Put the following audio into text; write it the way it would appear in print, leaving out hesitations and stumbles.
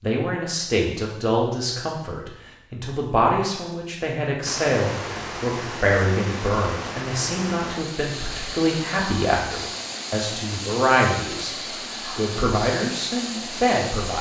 They were in a state of dull discomfort until the bodies from which they had exhaled were buried and burned, and they seemed not to have been particularly happy after. As to varieties, good providers and bad